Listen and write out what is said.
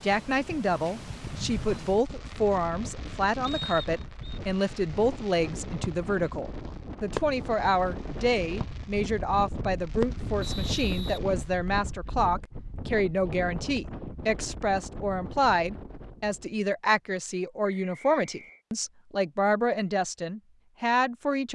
Jackknifing double, she put both forearms flat on the carpet and lifted both legs into the vertical. The 24-hour day, measured off by the brute force machine that was their master clock, carried no guarantee, expressed or implied, as to either accuracy or uniformity. Like Barbara and Destin, had for each